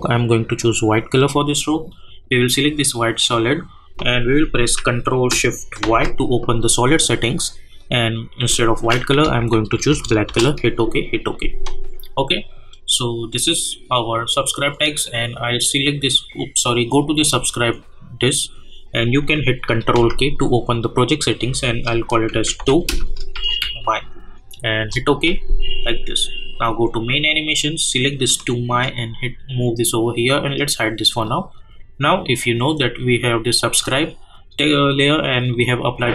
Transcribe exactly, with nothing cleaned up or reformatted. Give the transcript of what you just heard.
I'm going to choose white color for this row. We will select this white solid and we will press Control Shift Y to open the solid settings, and instead of white color I'm going to choose black color. Hit OK, hit OK. Okay, so this is our subscribe text, and I select this oops sorry go to the subscribe this, and you can hit Control K to open the project settings, and I'll call it as to my, and hit OK like this. Now go to main animations, select this to my and hit move this over here, and let's hide this for now. Now if you know that we have this subscribe layer and we have applied